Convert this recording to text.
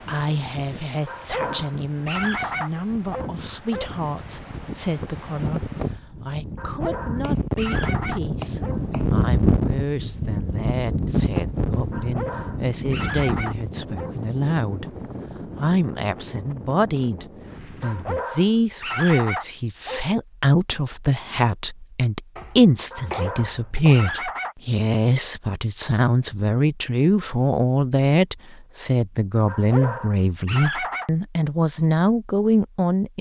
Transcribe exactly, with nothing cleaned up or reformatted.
I have had such an immense number of sweethearts, said the Connor. I could not be at peace. I'm worse than that, said the Goblin, as if Davy had spoken aloud. I'm absent-bodied. And with these words he fell out of the hat and instantly disappeared. Yes, but it sounds very true for all that, said the Goblin gravely, and was now going on